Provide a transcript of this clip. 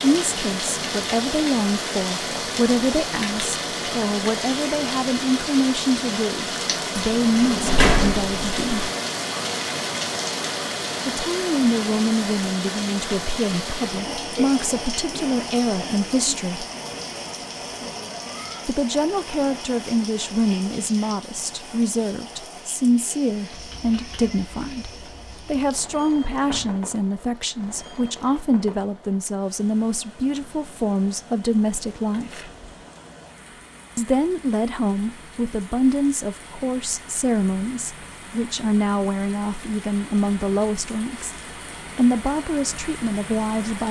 In this case, whatever they long for, whatever they ask, or whatever they have an inclination to do, they must be indulged in. The time when the Roman women began to appear in public marks a particular era in history. For the general character of English women is modest, reserved, sincere, and dignified. They have strong passions and affections, which often develop themselves in the most beautiful forms of domestic life. It is then led home with abundance of coarse ceremonies, which are now wearing off even among the lowest ranks, and the barbarous treatment of wives by